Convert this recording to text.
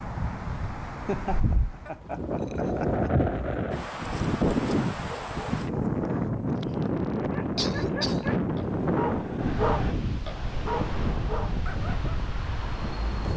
(no speech)